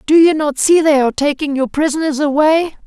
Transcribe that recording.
Do you not see they are taking your prisoners away?